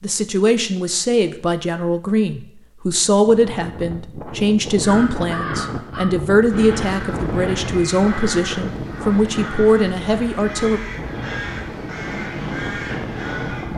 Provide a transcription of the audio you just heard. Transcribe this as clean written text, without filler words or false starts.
The situation was saved by General Greene, who saw what had happened, changed his own plans, and diverted the attack of the British to his own position, from which he poured in a heavy artillery.